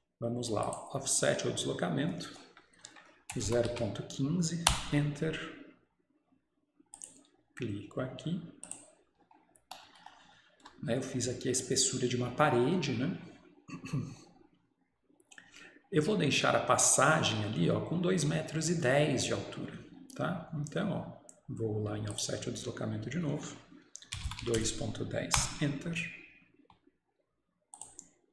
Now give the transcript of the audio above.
Vamos lá, offset ou deslocamento, 0.15, Enter. Clico aqui. Eu fiz aqui a espessura de uma parede, né? Eu vou deixar a passagem ali, ó, com 2,10 metros de altura, tá? Então, ó, vou lá em offset ou deslocamento de novo, 2.10, Enter.